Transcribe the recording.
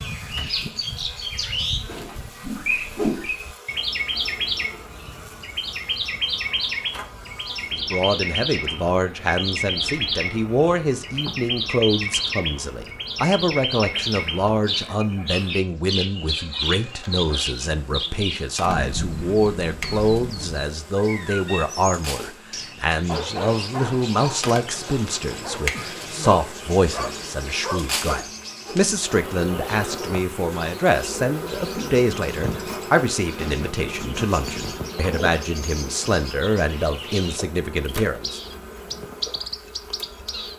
Broad and heavy, with large hands and feet, and he wore his evening clothes clumsily. I have a recollection of large, unbending women with great noses and rapacious eyes who wore their clothes as though they were armor, and of little mouse-like spinsters with soft voices and a shrewd glance. Mrs. Strickland asked me for my address, and a few days later I received an invitation to luncheon. I had imagined him slender and of insignificant appearance.